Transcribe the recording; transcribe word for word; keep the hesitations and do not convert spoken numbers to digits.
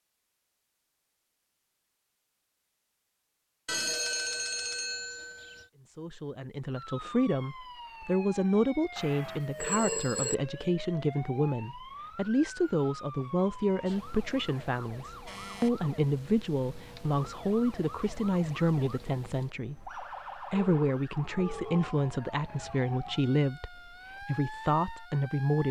In social and intellectual freedom, there was a notable change in the character of the education given to women, at least to those of the wealthier and patrician families. An individual belongs wholly to the Christianized Germany of the tenth century. Everywhere we can trace the influence of the atmosphere in which she lived. Every thought and every motive